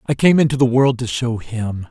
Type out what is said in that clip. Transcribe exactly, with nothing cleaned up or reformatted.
I came into the world to show him